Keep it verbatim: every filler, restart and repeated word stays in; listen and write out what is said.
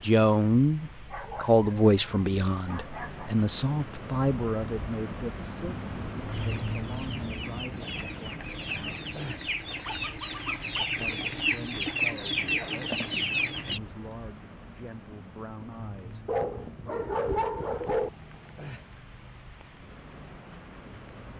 Joan, called a voice from beyond, and the soft fiber of it made what surfaced that belonged in the driveway of a black sky. A part of a slender fellow whose redness and whose large, gentle brown eyes.